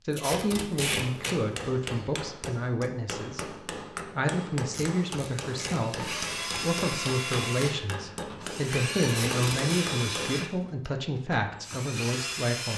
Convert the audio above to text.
says all the information he could both from books and eyewitnesses, either from the Savior's mother herself or from some of her relations, and to him we owe many of the most beautiful and touching facts of our Lord's life on